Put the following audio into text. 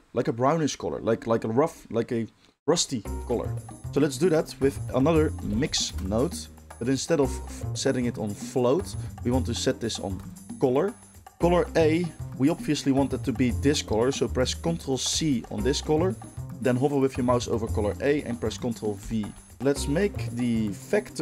like a brownish color, like a rusty color. So let's do that with another mix node, but instead of setting it on float, we want to set this on color. Color A, we obviously want it to be this color, so press Ctrl C on this color, then hover with your mouse over color A and press Ctrl V. Let's make the vector